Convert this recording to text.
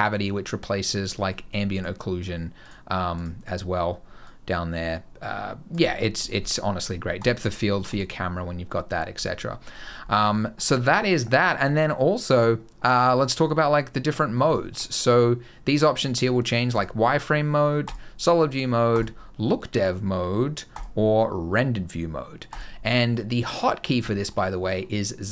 cavity, which replaces like ambient occlusion as well down there. Yeah, it's honestly great. Depth of field for your camera when you've got that, etc. So that is that. And then also, let's talk about like the different modes. So these options here will change, like wireframe mode, solid view mode, look dev mode, or rendered view mode. And the hotkey for this, by the way, is